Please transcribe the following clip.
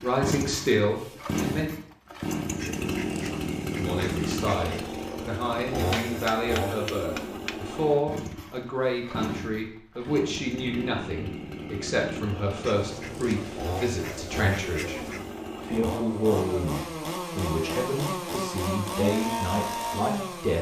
rising still on every side, behind the green valley of her birth, before a grey country of which she knew nothing except from her first brief visit to Trantridge. Fearful world in which heaven, sea, day, night, life, death,